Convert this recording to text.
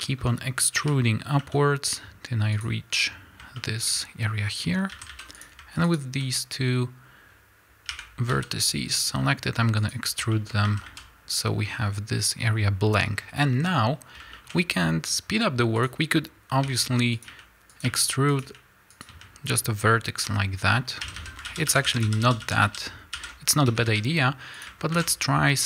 keep on extruding upwards till I reach this area here. And with these two vertices selected, I'm going to extrude them so we have this area blank. And now we can speed up the work. We could obviously extrude just a vertex like that. It's actually not a bad idea, but let's try